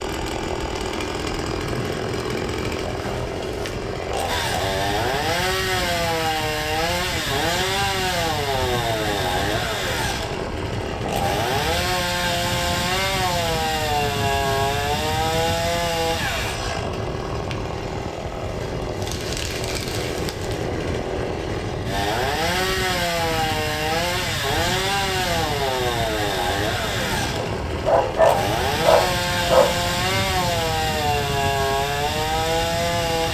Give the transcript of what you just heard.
(no speech)